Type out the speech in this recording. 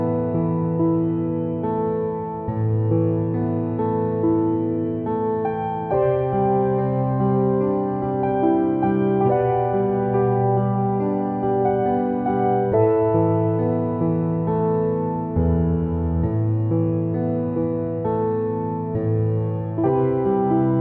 (no speech)